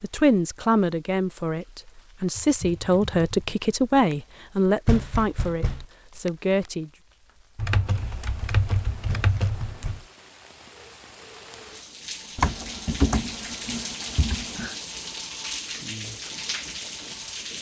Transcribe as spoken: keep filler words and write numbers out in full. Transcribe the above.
The twins clamoured again for it, and Sissy told her to kick it away and let them fight for it, so Gertie